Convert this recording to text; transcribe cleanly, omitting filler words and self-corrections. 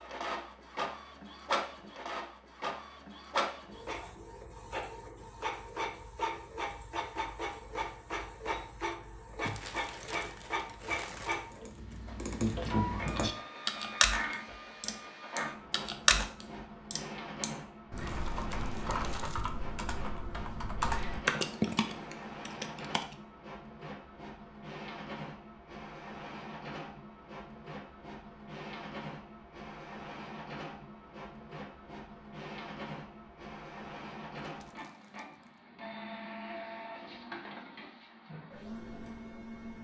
(no speech)